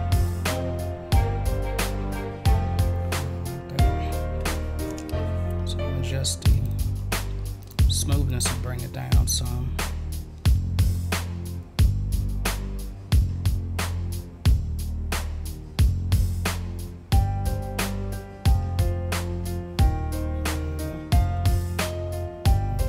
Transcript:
So I'll adjust the smoothness and bring it down some.